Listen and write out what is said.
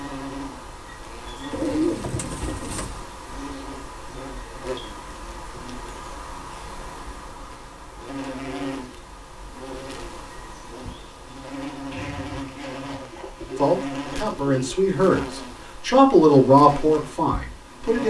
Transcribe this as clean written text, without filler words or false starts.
Salt, pepper, and sweet herbs. Chop a little raw pork fine. Put it in